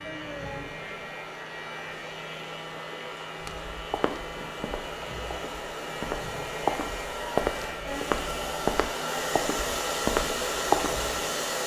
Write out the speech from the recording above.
(no speech)